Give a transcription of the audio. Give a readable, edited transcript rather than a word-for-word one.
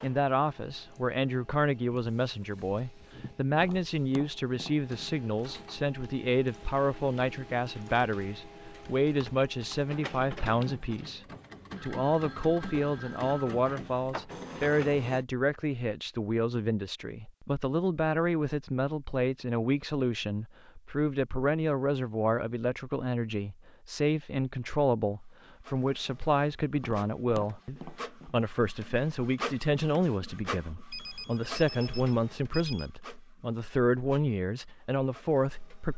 In that office, where Andrew Carnegie was a messenger boy, the magnets in use to receive the signals sent with the aid of powerful nitric acid batteries weighed as much as 75 pounds apiece. To all the coal fields and all the waterfalls, Faraday had directly hitched the wheels of industry. But the little battery with its metal plates in a weak solution proved a perennial reservoir of electrical energy, safe and controllable, from which supplies could be drawn at will. On a first offense, a week's detention only was to be given. On the second, 1 month's imprisonment. On the third, 1 year's, and on the fourth,